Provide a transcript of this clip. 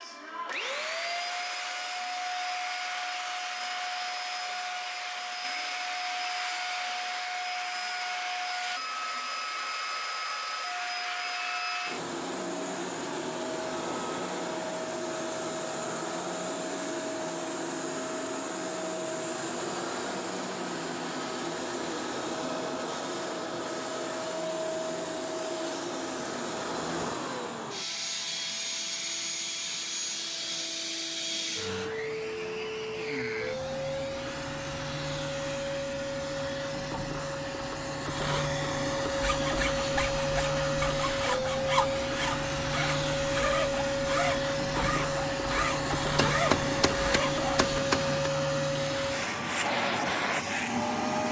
(no speech)